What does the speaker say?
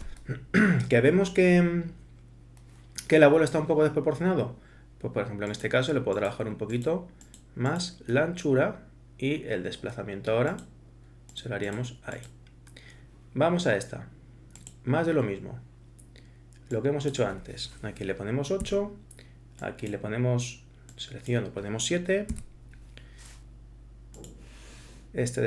¿Que vemos que el abuelo está un poco desproporcionado? Pues por ejemplo en este caso le puedo trabajar un poquito más la anchura y el desplazamiento ahora se lo haríamos ahí. Vamos a esta. Más de lo mismo. Lo que hemos hecho antes. Aquí le ponemos 8. Aquí le ponemos, selecciono, ponemos 7. Este